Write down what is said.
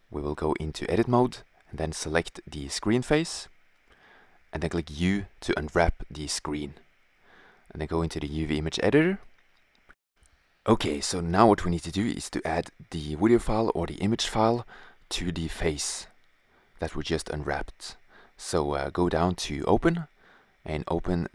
We will go into edit mode and then select the screen face and then click U to unwrap the screen. And then go into the UV image editor. Okay, so now what we need to do is to add the video file or the image file to the face that we just unwrapped. So go down to open and open